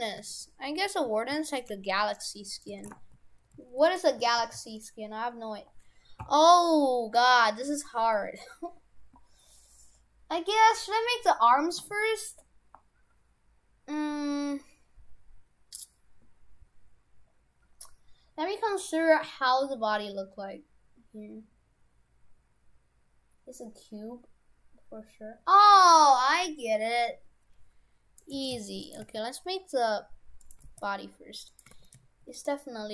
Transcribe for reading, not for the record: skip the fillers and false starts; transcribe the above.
this. I guess a warden's like the galaxy skin. What is a galaxy skin? I have no idea. Oh god, this is hard. I guess, should I make the arms first? Let me consider how the body look like here. It's a cube for sure. Oh, I get it. Easy. Okay, let's make the body first. It's definitely